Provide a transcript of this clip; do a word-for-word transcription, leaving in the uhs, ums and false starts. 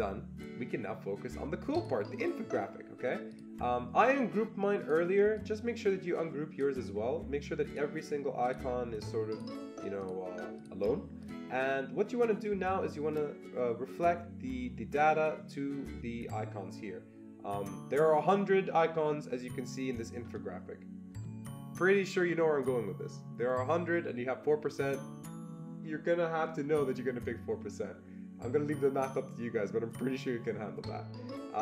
done, we can now focus on the cool part, the infographic, okay? Um, I ungrouped mine earlier. Just make sure that you ungroup yours as well. Make sure that every single icon is sort of, you know, uh, alone. And what you want to do now is you want to uh, reflect the, the data to the icons here. Um, there are a hundred icons, as you can see in this infographic. Pretty sure you know where I'm going with this. There are a hundred and you have four percent. You're going to have to know that you're going to pick four percent. I'm going to leave the math up to you guys, but I'm pretty sure you can handle that. Uh,